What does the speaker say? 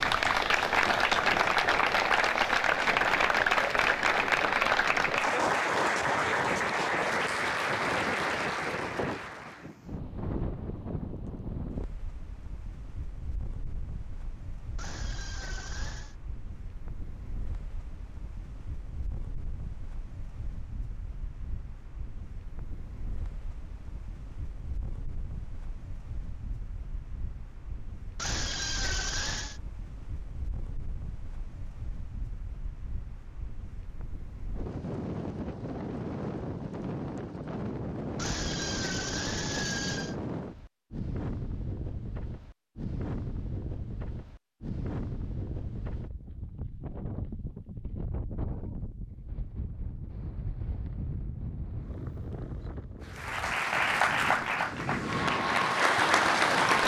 (no speech)